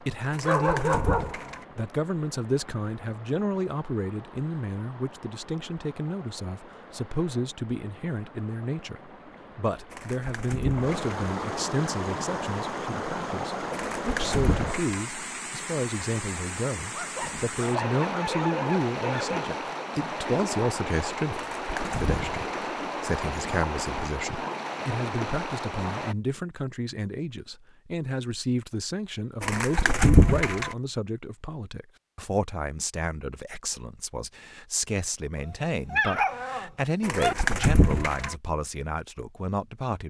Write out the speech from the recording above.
It has indeed happened that governments of this kind have generally operated in the manner which the distinction taken notice of supposes to be inherent in their nature. But there have been in most of them extensive exceptions to the practice, which serve to prove, as far as example will go, that there is no absolute rule on the subject. It was your suggestion, Videshki, setting his cameras in position. It has been practiced upon in different countries and ages, and has received the sanction of the most approved writers on the subject of politics. The aforetime standard of excellence was scarcely maintained, but at any rate the general lines of policy and outlook were not departed